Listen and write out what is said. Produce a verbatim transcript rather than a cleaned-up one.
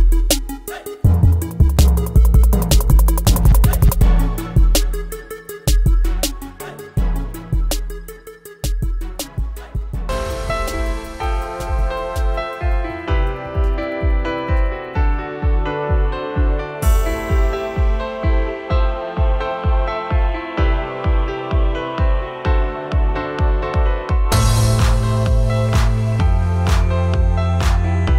(no speech)